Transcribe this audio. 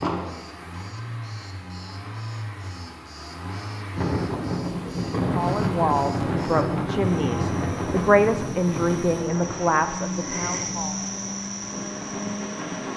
Fallen walls and broken chimneys, the greatest injury being in the collapse of the town hall.